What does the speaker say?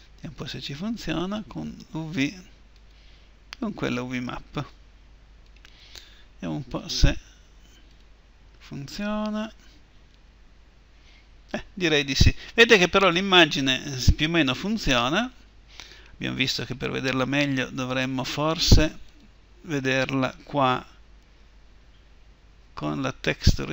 Vediamo se ci funziona con UV, con quella UV map. Vediamo un po' se funziona. Direi di sì. Vedete che però l'immagine più o meno funziona. Abbiamo visto che per vederla meglio dovremmo forse vederla qua con la texture